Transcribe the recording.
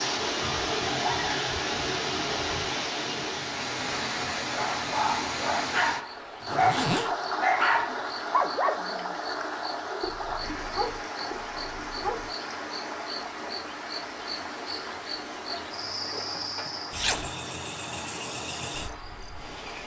(no speech)